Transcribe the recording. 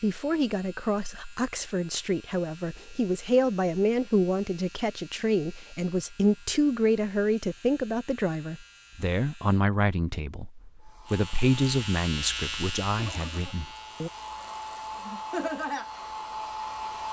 Before he got across Oxford Street, however, he was hailed by a man who wanted to catch a train, and was in too great a hurry to think about the driver. There, on my writing table, were the pages of manuscript which I had written.